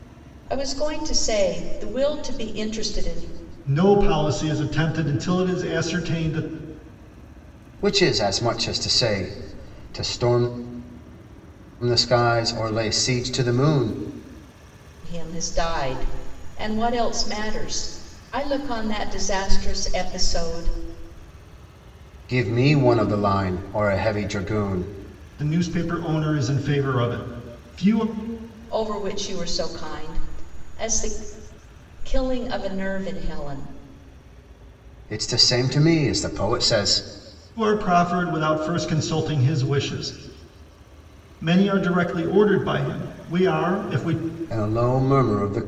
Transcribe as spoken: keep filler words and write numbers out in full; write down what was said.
I was going to say, the will to be interested in you. No policy is attempted until it is ascertained that... Which is as much as to say, to storm from the skies or lay siege to the moon. Him has died, and what else matters? I look on that disastrous episode. Give me one of the line, or a heavy dragoon. The newspaper owner is in favor of it. Few... Over which you were so kind, as the killing of a nerve in Helen. It's the same to me, as the poet says. Who are proffered without first consulting his wishes. Many are directly ordered by him. We are, if we... And a low murmur of the